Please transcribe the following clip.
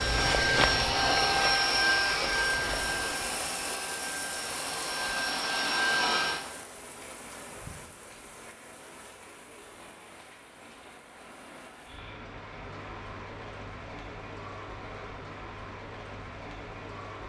(no speech)